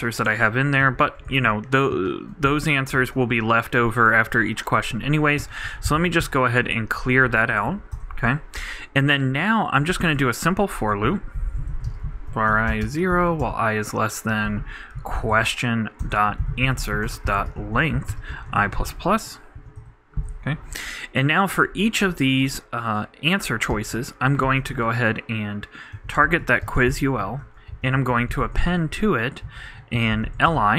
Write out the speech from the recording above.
that I have in there, but you know, those answers will be left over after each question anyways, so let me just go ahead and clear that out. Okay, and then now I'm just going to do a simple for loop. Var I is 0 while I is less than question.answers.length I++. Okay, and now for each of these answer choices, I'm going to go ahead and target that quiz UL, and I'm going to append to it an li